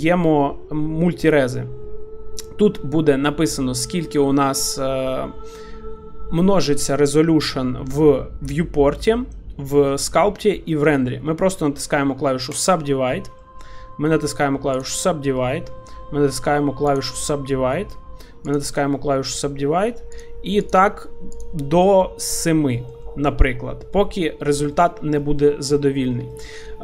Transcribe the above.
Даємо мультирези. Тут буде написано, скільки у нас множиться resolution в viewport, в Sculpt і в рендері. Ми просто натискаємо клавішу Subdivide. Ми натискаємо клавішу Subdivide. Ми натискаємо клавішу Subdivide. Ми натискаємо клавішу Subdivide. І так до 7, наприклад, поки результат не буде задовільний.